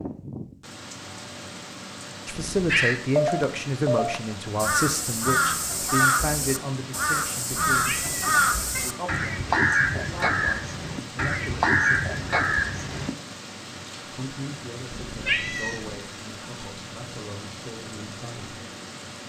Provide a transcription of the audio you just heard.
Facilitate the introduction of emotion into our system, which, being founded on the distinction between the object